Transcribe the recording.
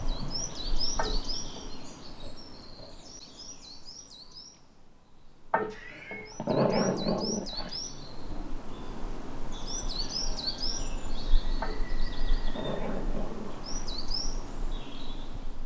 (no speech)